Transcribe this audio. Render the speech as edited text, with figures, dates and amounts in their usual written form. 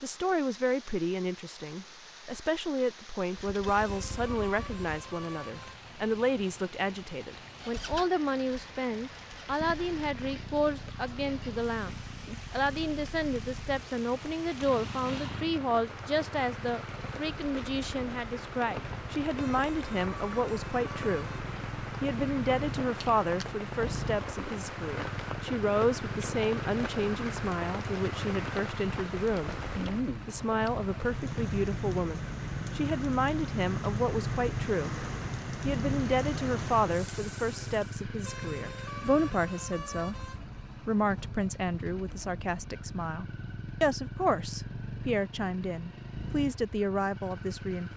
The story was very pretty and interesting, especially at the point where the rivals suddenly recognized one another, and the ladies looked agitated. When all the money was spent, Aladdin had recourse again to the lamp. Aladdin descended the steps and opening the door found the tree hall just as the African magician had described. She had reminded him of what was quite true. He had been indebted to her father for the first steps of his career. She rose with the same unchanging smile with which she had first entered the room, the smile of a perfectly beautiful woman. She had reminded him of what was quite true. He had been indebted to her father for the first steps of his career. Bonaparte has said so, remarked Prince Andrew with a sarcastic smile. Yes, of course, Pierre chimed in, pleased at the arrival of this reinforcement.